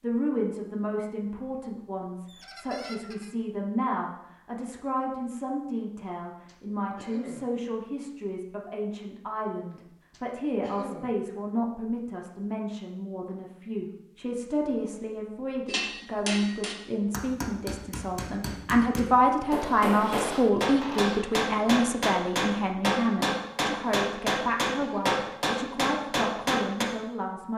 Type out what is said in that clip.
The ruins of the most important ones, such as we see them now, are described in some detail in my 2 social histories of ancient Ireland, but here our space will not permit us to mention more than a few. She had studiously avoided going within speaking distance of them, and had divided her time after school equally between Eleanor Savelli and Henry Hammond. She hurried to get back to her work, but she quite forgot Colin until the last moment.